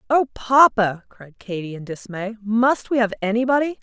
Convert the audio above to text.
"Oh, Papa!" cried Katy in dismay. "Must we have anybody?"